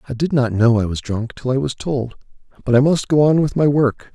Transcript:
I did not know I was drunk till I was told, but I must go on with my work.